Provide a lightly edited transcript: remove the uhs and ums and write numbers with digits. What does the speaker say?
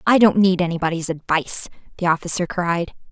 "I don't need anybody's advice," the officer cried.